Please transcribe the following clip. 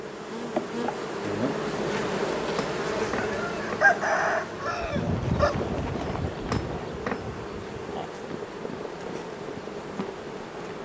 (no speech)